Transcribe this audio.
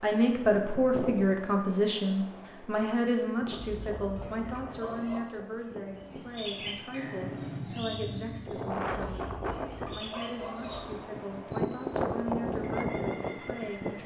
I make but a poor figure at composition. My head is much too fickle, my thoughts are running after birds' eggs, play, and trifles, till I get vexed with myself. My head is much too fickle, my thoughts are running after birds' eggs, play, and